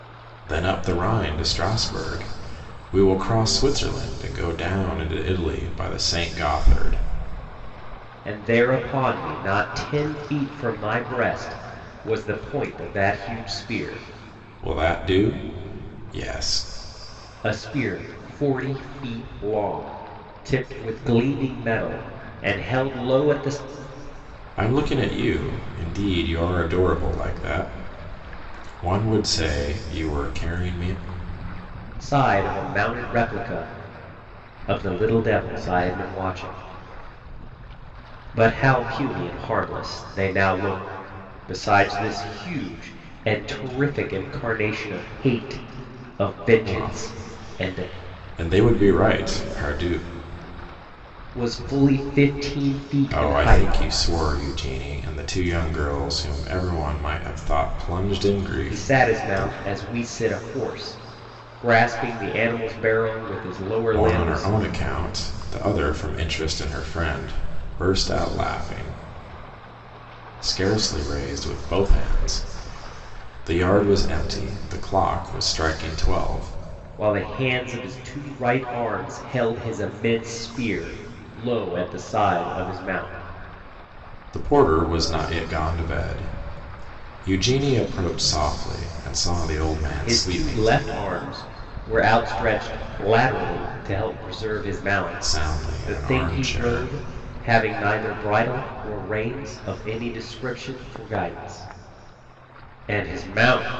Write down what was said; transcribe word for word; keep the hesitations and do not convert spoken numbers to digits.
Then up the Rhine to Strasbourg. We will cross Switzerland and go down into Italy by the Saint Gothard. And there upon me, not ten feet from my breast, was the point of that huge spear. Will that do? Yes. A spear forty feet long, tipped with gleaming metal, and held low at the... I'm looking at you. Indeed, you are adorable like that. One would say you were carrying me... side of a mounted replica of the little devils I had been watching. But how puny and harmless they now look, besides this huge and terrific incarnation of hate, of vengeance, and of... And they would be right, Pardieu. Was fully fifteen feet oh, in height. Oh, I think you swore, Eugenie, and the two young girls whom everyone might have thought plunged in grief. He sat his mount as we sit a horse, grasping the animal's barrel with his lower limbs. On her own account, the other from interest in her friend, burst out laughing, scarcely raised with both hands. The yard was empty, the clock was striking twelve. While the hands of his two right arms held his immense spear low at the side of his mount. The porter was not yet gone to bed. Eugenie approached softly and saw the old man his sleeping. His two left arms were outstretched laterally to help preserve his balance. Soundly the thing he rode, having neither bridle or reins of any description for guidance. And his mount